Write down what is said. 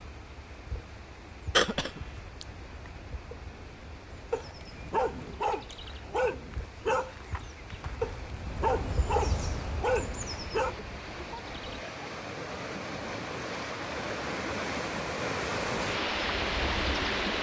(no speech)